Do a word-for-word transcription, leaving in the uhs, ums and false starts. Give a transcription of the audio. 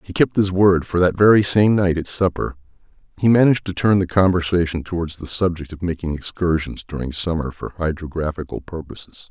He kept his word, for that very same night at supper, he managed to turn the conversation towards the subject of making excursions during summer for hydrographical purposes.